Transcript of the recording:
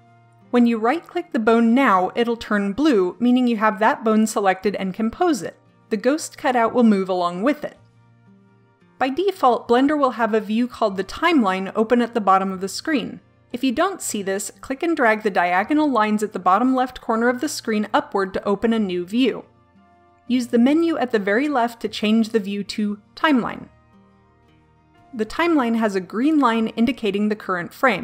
When you right-click the bone now, it'll turn blue, meaning you have that bone selected and can pose it. The ghost cutout will move along with it. By default, Blender will have a view called the timeline open at the bottom of the screen. If you don't see this, click and drag the diagonal lines at the bottom left corner of the screen upward to open a new view. Use the menu at the very left to change the view to Timeline. The timeline has a green line indicating the current frame.